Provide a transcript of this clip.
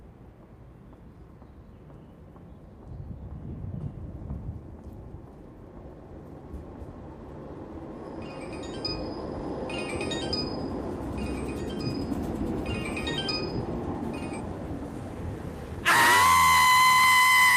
(no speech)